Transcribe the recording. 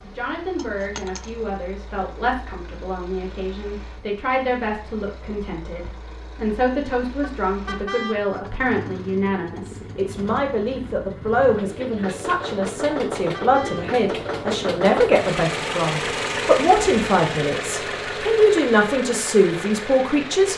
Jonathan Berg and a few others felt less comfortable on the occasion. They tried their best to look contented, and so the toast was drunk with the goodwill apparently unanimous. It's my belief that the blow has given her such an ascendancy of blood to the head that she'll never get the better from. But what in 5 minutes? Can you do nothing to soothe these poor creatures?